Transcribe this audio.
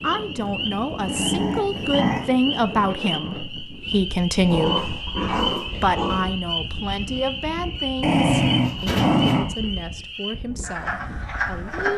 I don't know a single good thing about him, he continued. But I know plenty of bad things. He built a nest for himself,